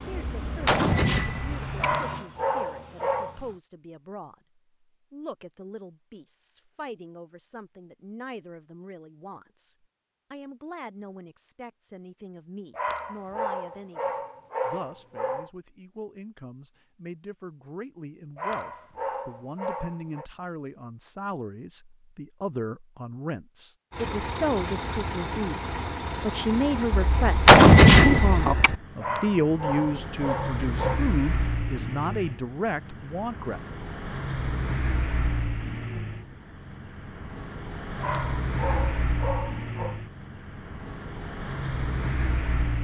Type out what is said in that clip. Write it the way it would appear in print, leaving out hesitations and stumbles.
Here's the first one, the beautiful Christmas spirit that is supposed to be abroad. Look at the little beasts fighting over something that neither of them really wants. I am glad no one expects anything of me, nor I of anyone. Thus, families with equal incomes may differ greatly in wealth, the one depending entirely on salaries, the other on rents. It was so this Christmas Eve, but she made her request with a field used to produce food is not a direct want grab.